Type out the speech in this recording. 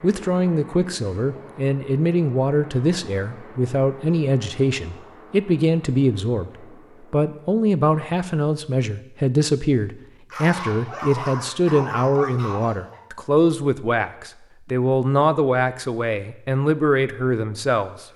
Withdrawing the quicksilver and admitting water to this air without any agitation, it began to be absorbed, but only about half an ounce measure had disappeared after it had stood an hour in the water. Closed with wax, they will gnaw the wax away and liberate her themselves